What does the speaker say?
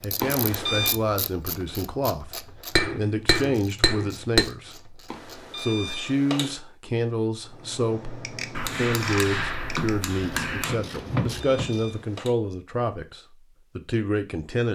A family specialized in producing cloth and exchanged with its neighbors. So with shoes, candles, soap, canned goods, cured meats, etc. Discussion of the control of the tropics. The two great contenders